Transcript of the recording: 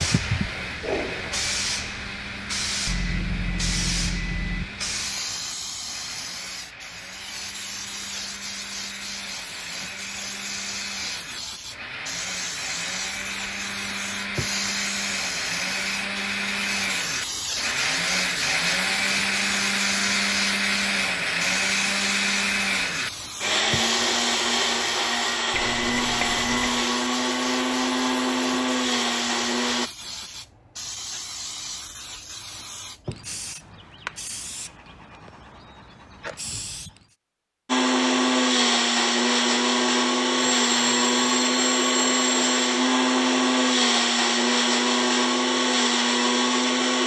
(no speech)